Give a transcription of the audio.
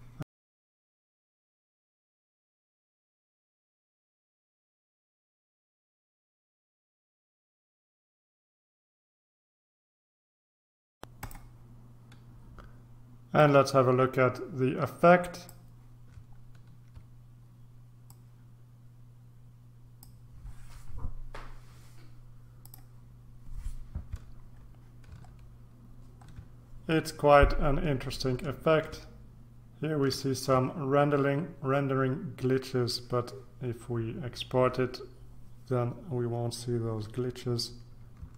And let's have a look at the effect. It's quite an interesting effect. Here we see some rendering glitches, but if we export it, then we won't see those glitches.